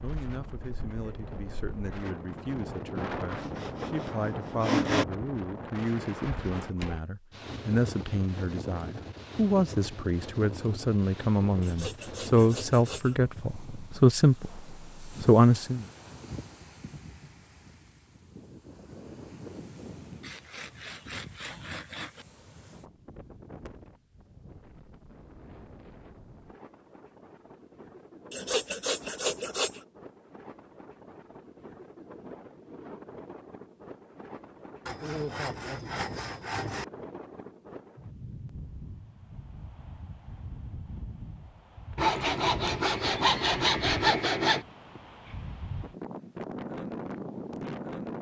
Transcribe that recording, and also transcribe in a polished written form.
Knowing enough of his humility to be certain that he would refuse such a request, she applied to Father Burgeroo to use his influence in the matter, and thus obtain her desire. Who was this priest who had so suddenly come among them, so self-forgetful, so simple, so unassuming?